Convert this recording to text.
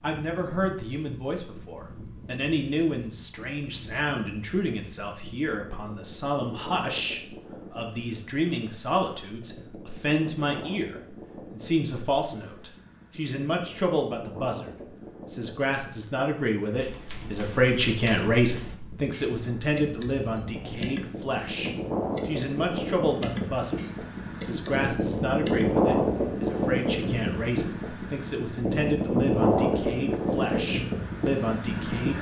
I've never heard the human voice before, and any new and strange sound intruding itself here upon the solemn hush of these dreaming solitudes offends my ear, and seems a false note. She's in much trouble about the buzzard. Says Grass does not agree with it, is afraid she can't raise it, thinks it was intended to live on decayed flesh. She's in much trouble about the buzzard. Says Grass does not agree with it, is afraid she can't raise it, thinks it was intended to live on decayed flesh. Live on decayed